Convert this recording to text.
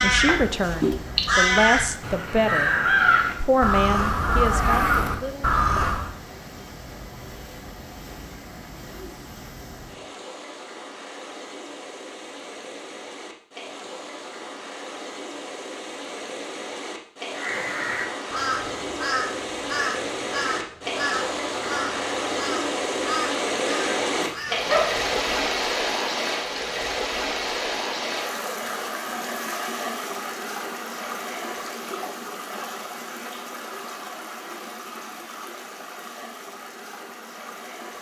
When she returned, the less the better. Poor man, he has got the little...